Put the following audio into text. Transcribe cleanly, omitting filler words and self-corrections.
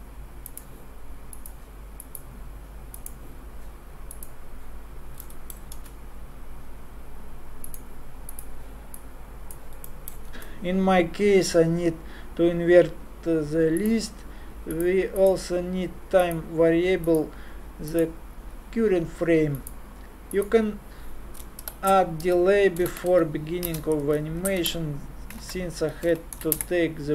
In my case, I need to invert the list. We also need time variable, the current frame. You can add delay before beginning of animation, since I had to take the